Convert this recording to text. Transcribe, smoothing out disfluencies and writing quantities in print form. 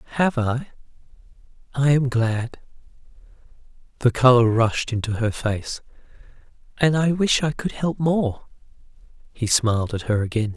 "Have I? I am glad." The colour rushed into her face. "And I wish I could help more." He smiled at her again.